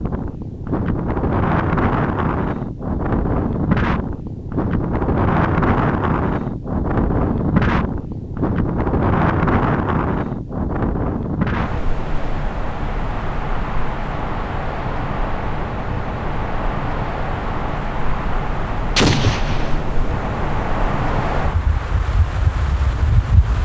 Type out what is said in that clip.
(no speech)